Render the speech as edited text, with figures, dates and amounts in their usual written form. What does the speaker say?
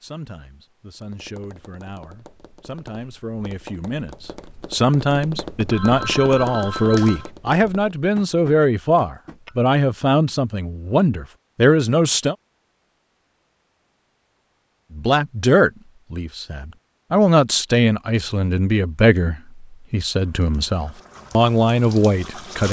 Sometimes the sun showed for an hour, sometimes for only a few minutes. Sometimes it did not show at all for a week. I have not been so very far, but I have found something wonderful. There is no stone. Black dirt, Leif said. I will not stay in Iceland and be a beggar, he said to himself. A long line of white cut